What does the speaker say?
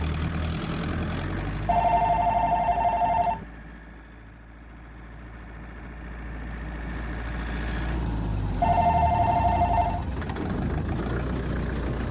(no speech)